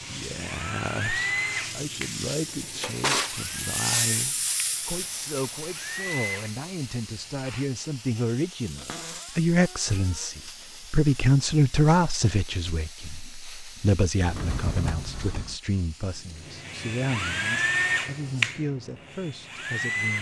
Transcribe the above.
Yeah, I should like a chance to fly. Quite so, and I intend to start here something original. Your Excellency, Privy Councillor Tarasevich is waking, Lebeziatnikov announced with extreme fussiness. Surroundings, everyone feels at first as it will